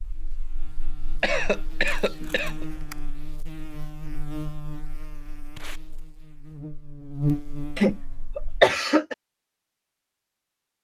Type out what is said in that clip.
(no speech)